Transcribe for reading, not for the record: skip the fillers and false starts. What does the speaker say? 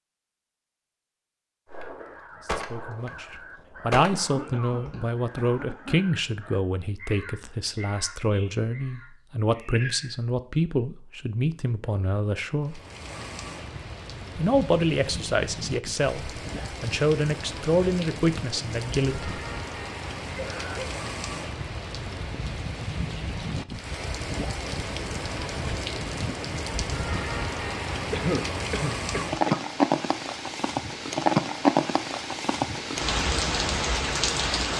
Spoken much. But I sought to know by what road a king should go when he taketh his last royal journey, and what princes and what people should meet him upon another shore. In all bodily exercises he excelled, and showed an extraordinary quickness and agility.